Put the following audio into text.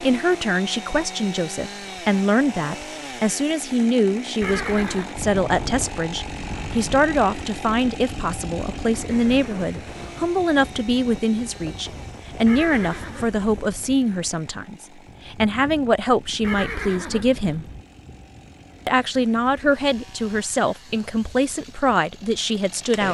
In her turn, she questioned Joseph and learned that, as soon as he knew she was going to settle at Testbridge, he started off to find, if possible, a place in the neighborhood, humble enough to be within his reach, and near enough for the hope of seeing her sometimes, and having what help she might please to give him. Actually nod her head to herself in complacent pride that she had stood out